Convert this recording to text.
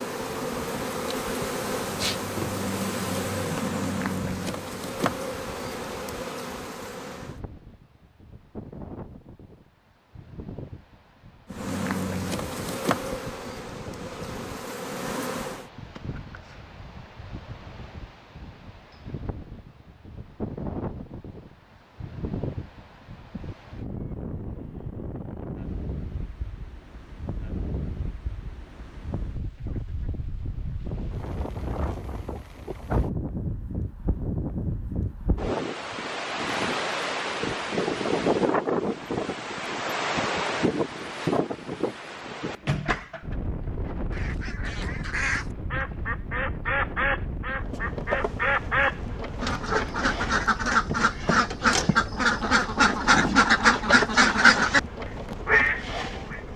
(no speech)